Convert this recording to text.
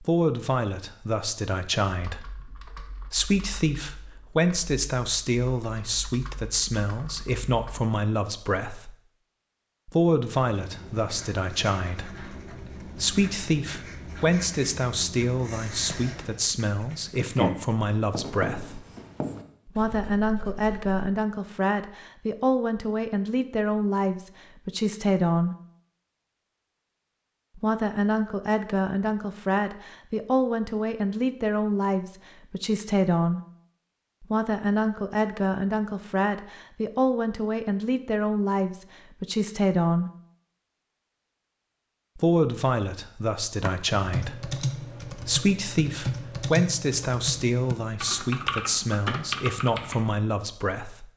Forward violet, thus did I chide: Sweet thief, whence didst thou steal thy sweet that smells, if not from my love's breath? Forward violet, thus did I chide: Sweet thief, whence didst thou steal thy sweet that smells, if not from my love's breath? Mother and Uncle Edgar and Uncle Fred, they all went away and lived their own lives, but she stayed on. Mother and Uncle Edgar and Uncle Fred, they all went away and lived their own lives, but she stayed on. Mother and Uncle Edgar and Uncle Fred, they all went away and lived their own lives, but she stayed on. Forward violet, thus did I chide: Sweet thief, whence didst thou steal thy sweet that smells, if not from my love's breath?